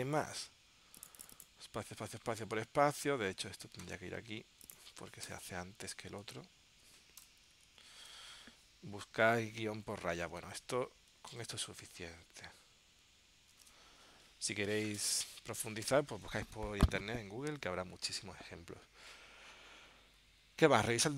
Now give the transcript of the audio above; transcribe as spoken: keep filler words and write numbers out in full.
¿Qué más? Espacio, espacio, espacio por espacio. De hecho, esto tendría que ir aquí porque se hace antes que el otro. Buscar guión por raya. Bueno, esto con esto es suficiente. Si queréis profundizar, pues buscáis por internet en Google, que habrá muchísimos ejemplos. ¿Qué más? Revisar